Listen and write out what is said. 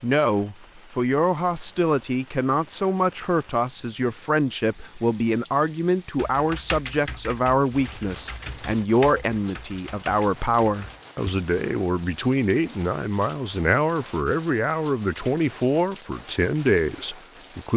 No, for your hostility cannot so much hurt us as your friendship will be an argument to our subjects of our weakness, and your enmity of our power. Miles a day, or between 8 and 9 miles an hour for every hour of the 24 for 10 days.